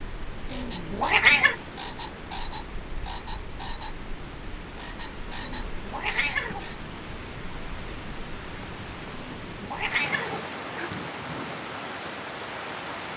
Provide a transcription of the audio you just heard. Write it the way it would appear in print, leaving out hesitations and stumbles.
(no speech)